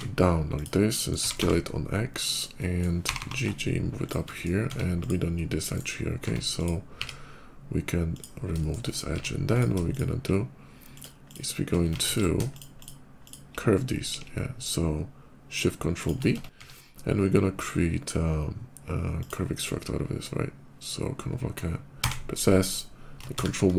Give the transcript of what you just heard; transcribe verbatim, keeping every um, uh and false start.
down like this and scale it on X, and G G, move it up here, and we don't need this edge here. Okay, so we can remove this edge, and then what we're gonna do is we're going to curve these. Yeah, so Shift Control B, and we're gonna create um, a curve extract out of this, right? So kind of like a press S, the Control